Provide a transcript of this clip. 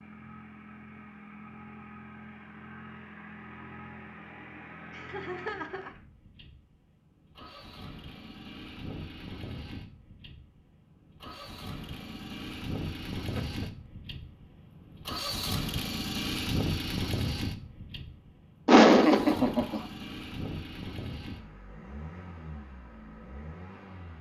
(no speech)